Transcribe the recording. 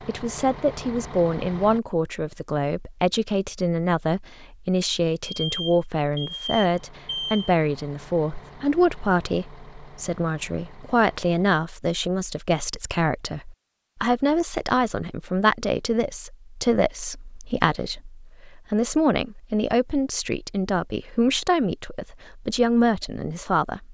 It was said that he was born in one quarter of the globe, educated in another, initiated into warfare in the third, and buried in the fourth. "And what party?" said Marjorie, quietly enough, though she must have guessed its character. "I have never set eyes on him from that day to this, he added. "And this morning, in the open street in Derby, whom should I meet with but young Merton and his father?